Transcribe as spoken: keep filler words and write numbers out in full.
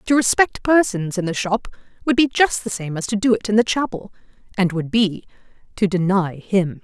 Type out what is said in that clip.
To respect persons in the shop would be just the same as to do it in the chapel, and would be to deny him.